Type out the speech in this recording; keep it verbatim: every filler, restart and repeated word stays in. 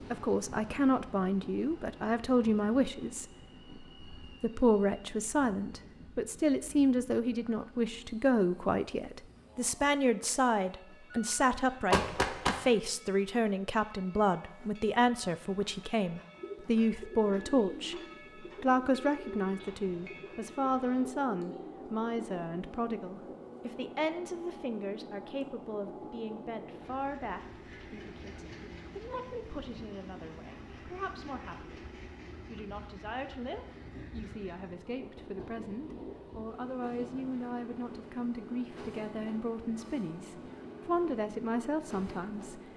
Of course, I cannot bind you, but I have told you my wishes." The poor wretch was silent, but still it seemed as though he did not wish to go quite yet. The Spaniard sighed and sat upright to face the returning Captain Blood with the answer for which he came. The youth bore a torch. Glaucus recognized the two as father and son, miser and prodigal. "If the ends of the fingers are capable of being bent far back," indicated, "then let me put it in another way, perhaps more happily. You do not desire to live? You see, I have escaped for the present, or otherwise you and I would not have come to grief together in Broughton Spinnies. I wonder at it myself sometimes,